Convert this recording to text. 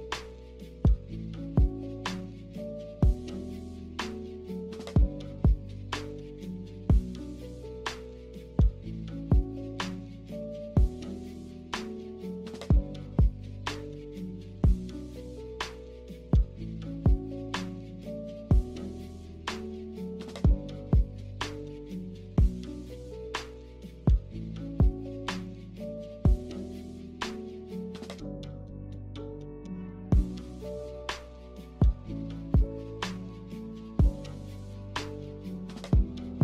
(no speech)